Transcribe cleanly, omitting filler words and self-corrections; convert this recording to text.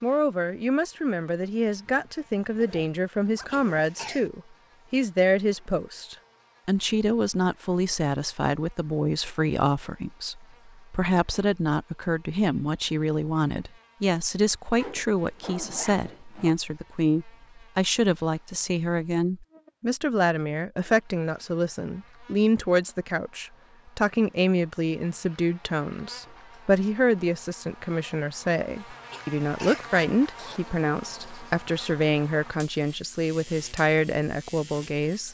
Moreover, you must remember that he has got to think of the danger from his comrades too. He's there at his post." Uncheedah was not fully satisfied with the boy's free offerings. Perhaps it had not occurred to him what she really wanted. "Yes, it is quite true what Keesee said," answered the Queen. "I should have liked to see her again." Mr Vladimir, affecting not to listen, leaned towards the couch, talking amiably in subdued tones. But he heard the Assistant Commissioner say, "You do not look frightened," he pronounced, after surveying her conscientiously with his tired and equable gaze.